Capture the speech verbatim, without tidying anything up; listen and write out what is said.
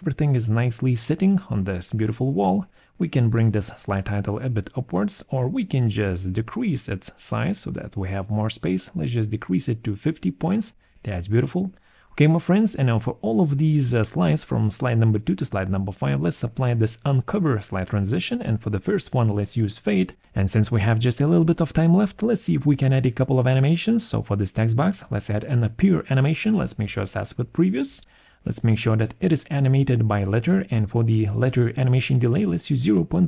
Everything is nicely sitting on this beautiful wall. We can bring this slide title a bit upwards, or we can just decrease its size so that we have more space. Let's just decrease it to fifty points. That's beautiful. Okay, my friends, and now for all of these uh, slides from slide number two to slide number five, let's apply this uncover slide transition. And for the first one, let's use fade. And since we have just a little bit of time left, let's see if we can add a couple of animations. So for this text box, let's add an appear animation. Let's make sure it starts with previous. Let's make sure that it is animated by letter. And for the letter animation delay, let's use zero point